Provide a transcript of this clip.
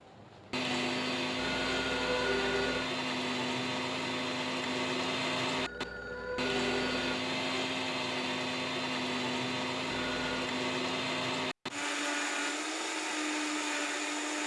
(no speech)